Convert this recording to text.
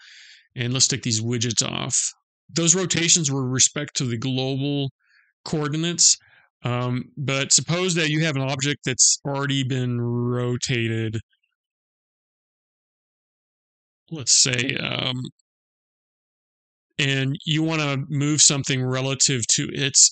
And let's take these widgets off. Those rotations were with respect to the global coordinates. But suppose that you have an object that's already been rotated. Let's say, and you want to move something relative to its